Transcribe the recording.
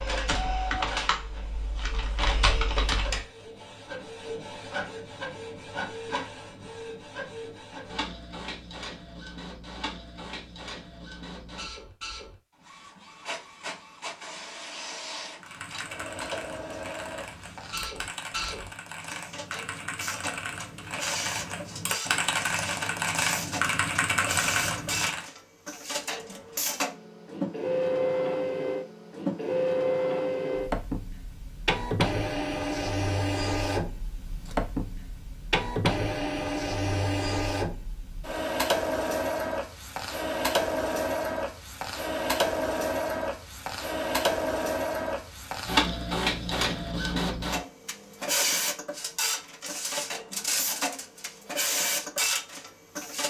(no speech)